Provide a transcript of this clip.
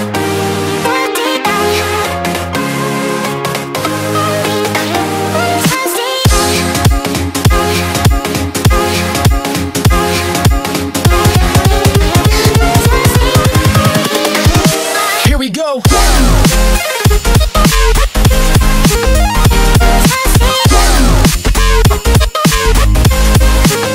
(no speech)